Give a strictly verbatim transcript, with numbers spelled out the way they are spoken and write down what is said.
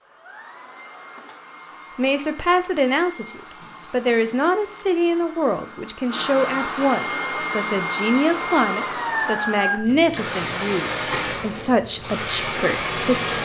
may surpass it in altitude, but there is not a city in the world which can show at once such a genial climate, such magnificent views, and such a chequered history.